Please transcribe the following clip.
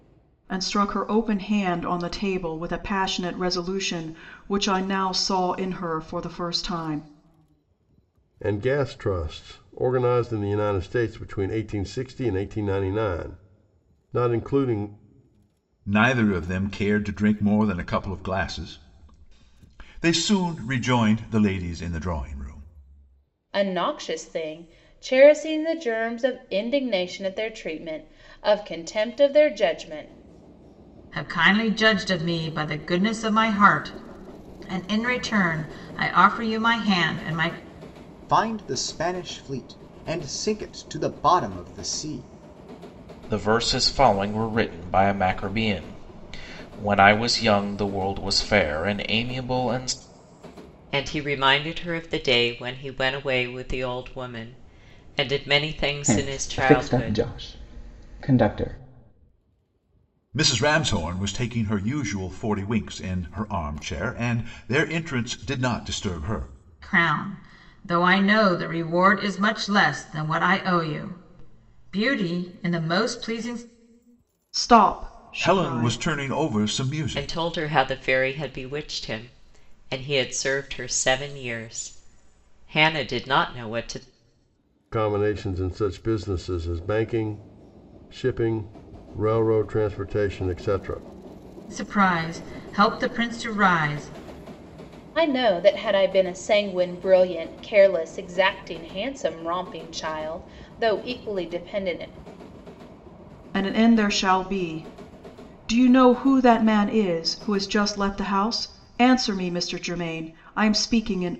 and struck her open hand on the table with a passionate resolution which I now saw in her for the first time. And gas trusts, organized in the United States between 1860 and 1899, not including... Neither of them cared to drink more than a couple of glasses. They soon rejoined the ladies in the drawing-room. A noxious thing, cherishing the germs of indignation at their treatment, of contempt of their judgment. Have kindly judged of me by the goodness of my heart, and in return I offer you my hand and my... Find the Spanish fleet, and sink it to the bottom of the sea. The verses following were written by a Maccabean. When I was young, the world was fair and amiable and... And he reminded her of the day when he went away with the old woman, and did many things in his childhood. Josh. Conductor. Mrs. Ramshorn was taking her usual 40 winks in her armchair, and their entrance did not disturb her. Crown, though I know the reward is much less than what I owe you. Beauty in the most pleasing... Stop. Helen was turning over some music. And told her how the fairy had bewitched him, and he had served her 7 years. Hannah did not know what to... Combinations in such businesses as banking, shipping, railroad transportation, etc. Surprise helped the prince to rise. I know that had I been a sanguine, brilliant, careless, exacting, handsome, romping child, though equally dependent... And an end there shall be. Do you know who that man is who has just left the house? Answer me, Mr. Germain. I am speaking in...